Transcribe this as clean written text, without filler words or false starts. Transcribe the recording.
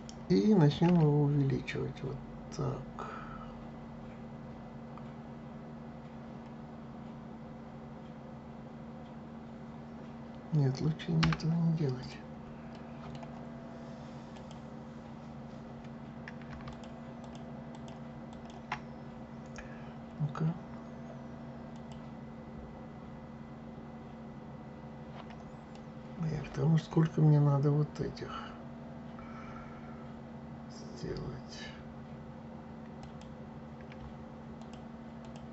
И начнем его увеличивать. Вот так. Нет, лучше этого не делать. Ну-ка. Потому что сколько мне надо вот этих сделать.